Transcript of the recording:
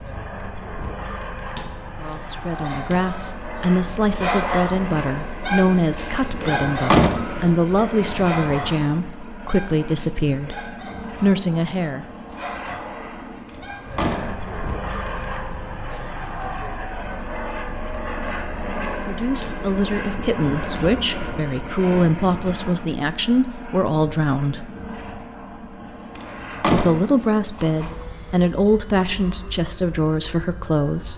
Cloth spread on the grass, and the slices of bread and butter, known as cut bread and butter, and the lovely strawberry jam quickly disappeared. Nursing a hare. Produced a litter of kittens, which, very cruel and thoughtless was the action, were all drowned. With a little brass bed and an old-fashioned chest of drawers for her clothes,